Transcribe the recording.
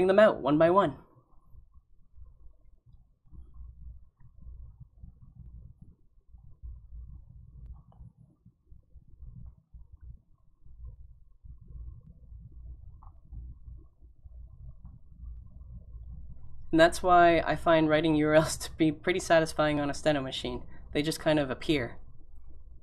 them out one by one. And that's why I find writing URLs to be pretty satisfying on a steno machine. They just kind of appear.